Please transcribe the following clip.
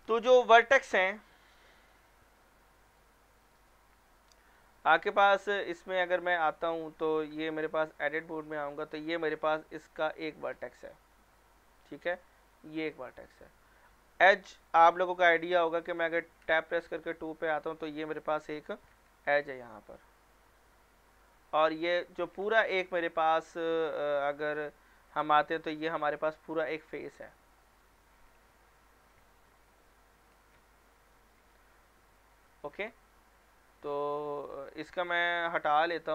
तो जो वर्टेक्स हैं आपके पास, इसमें अगर मैं आता हूँ तो ये मेरे पास एडिट मोड में आऊँगा तो ये मेरे पास इसका एक वर्टेक्स है, ठीक है, ये एक वर्टेक्स है। एज आप लोगों का आइडिया होगा कि मैं अगर टैप प्रेस करके 2 पे आता हूँ तो ये मेरे पास एक एज है यहाँ पर, और ये जो पूरा एक मेरे पास अगर हम आते हैं तो ये हमारे पास पूरा एक फेस है। ओके, तो इसका मैं हटा लेता हूँ।